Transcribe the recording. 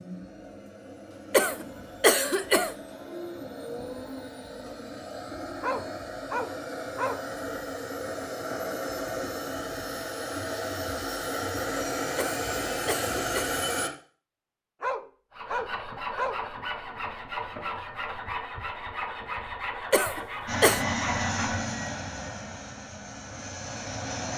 (no speech)